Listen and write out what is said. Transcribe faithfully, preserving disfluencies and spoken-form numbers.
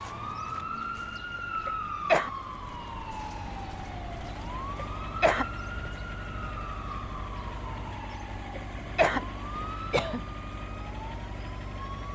(no speech)